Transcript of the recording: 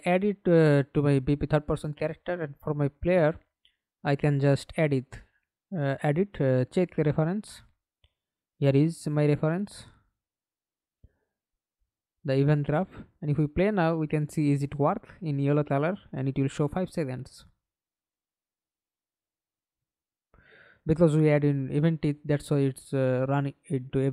add it to my BP third person character, and for my player I can just edit check reference. Here is my reference, the event graph, and if we play now, we can see is it work in yellow color, and it will show 5 seconds because we add in event it, that's why it's running into